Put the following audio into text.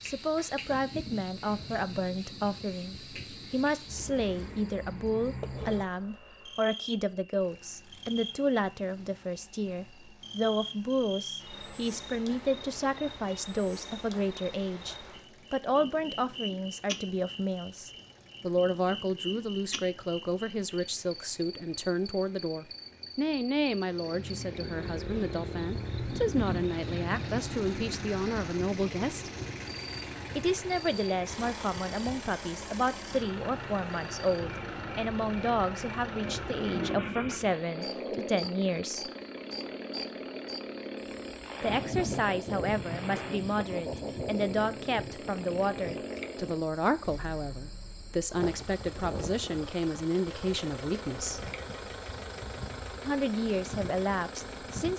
Suppose a private man offer a burnt offering. He must slay either a bull, a lamb, or a kid of the goats, and the 2 latter of the first year, though of bulls he is permitted to sacrifice those of a greater age. But all burnt offerings are to be of males. The Lord of Arkell drew the loose grey cloak over his rich silk suit and turned toward the door. "Nay, nay, my lord," she said to her husband, the Dauphin, "'tis not a knightly act thus to impeach the honor of a noble guest." It is nevertheless more common among puppies about 3 or 4 months old, and among dogs who have reached the age of from 7 to 10 years. The exercise, however, must be moderate, and the dog kept from the water. To the Lord Arkell, however, this unexpected proposition came as an indication of weakness. 100 years have elapsed since